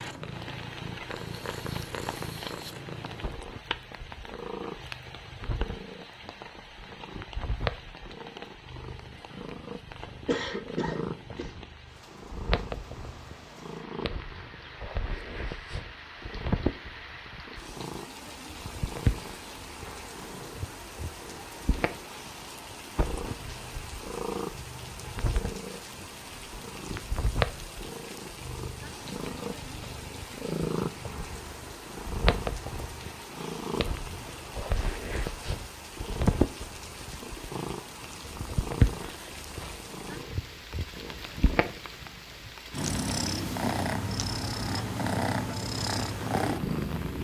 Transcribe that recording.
(no speech)